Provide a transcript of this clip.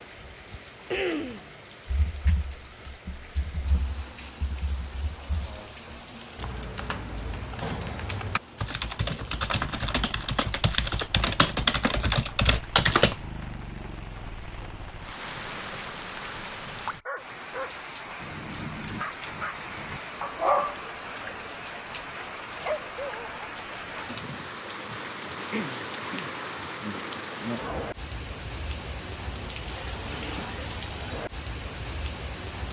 (no speech)